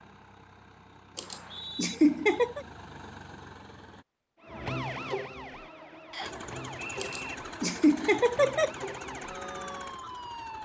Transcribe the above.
(no speech)